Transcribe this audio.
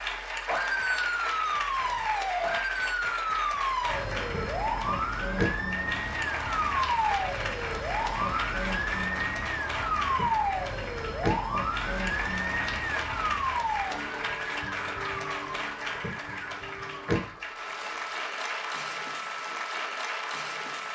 (no speech)